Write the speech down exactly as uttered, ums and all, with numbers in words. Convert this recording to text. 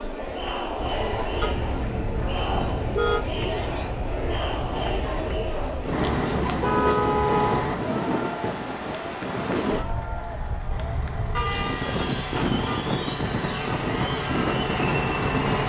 (no speech)